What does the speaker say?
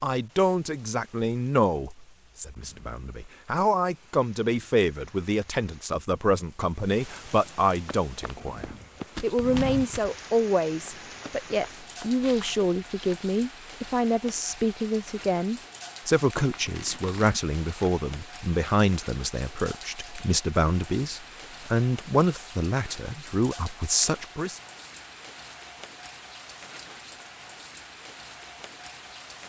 "I don't exactly know," said Mr. Bounderby, "how I come to be favoured with the attendance of the present company, but I don't inquire." "It will remain so always. But yet you will surely forgive me if I never speak of it again?" Several coaches were rattling before them and behind them as they approached, Mr. Bounderby's, and one of the latter drew up with such brisk